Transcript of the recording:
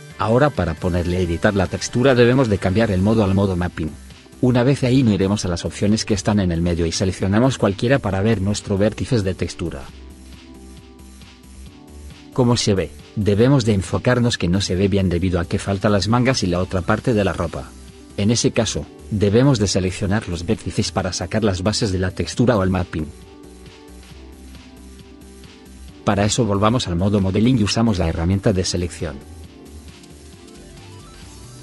Ahora para ponerle a editar la textura debemos de cambiar el modo al modo mapping. Una vez ahí no iremos a las opciones que están en el medio y seleccionamos cualquiera para ver nuestro vértices de textura. Como se ve, debemos de enfocarnos que no se ve bien debido a que falta las mangas y la otra parte de la ropa. En ese caso, debemos de seleccionar los vértices para sacar las bases de la textura o el mapping. Para eso volvamos al modo modeling y usamos la herramienta de selección.